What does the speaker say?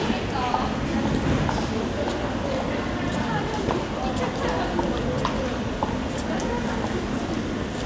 (no speech)